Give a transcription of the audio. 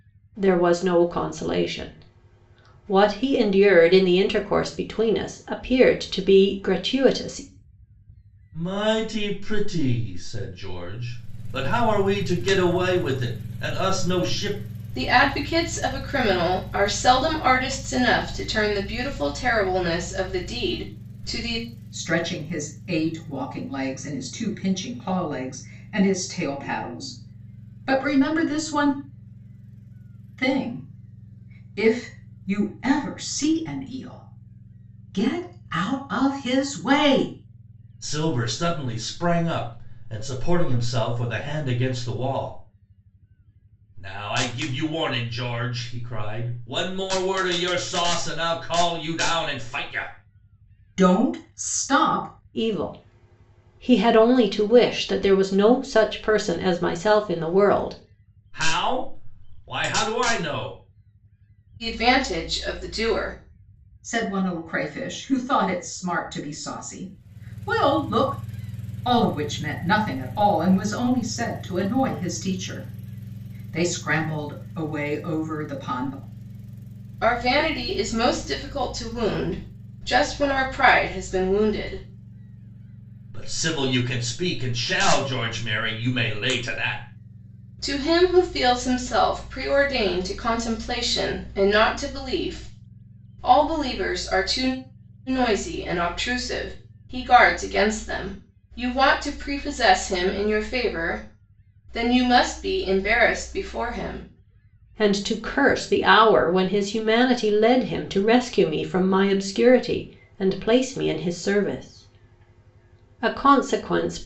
There was no consolation. What he endured in the intercourse between us appeared to be gratuitous. "Mighty pretty," said George, "but how are we to get away with it, and us no ship?" The advocates of a criminal are seldom artists enough to turn the beautiful terribleness of the deed to the stretching his 8 walking legs and his 2 pinching paw legs and his tail paddles. But remember this one thing. If you ever see an eel, get out of his way. Silver suddenly sprang up and supporting himself with a hand against the wall. "Now I give you warning, George," he cried. "One more word of your sauce and I'll call you down and fight you." Don't stop evil. He had only to wish that there was no such person as myself in the world. How? Why, how do I know? The advantage of the doer, said one little crayfish who thought it smart to be saucy. Well, look, all of which meant nothing at all and was only said to annoy his teacher. They scrambled away over the pond. Our vanity is most difficult to wound, just when our pride has been wounded. But civil you can speak and shall, George Merry, you may lay to that. To him who feels himself preordained to contemplation and not to belief, all believers are too noisy and obtrusive. He guards against them. You want to prepossess him in your favor, then you must be embarrassed before him. And to curse the hour when his humanity led him to rescue me from my obscurity and place me in his service. A consequence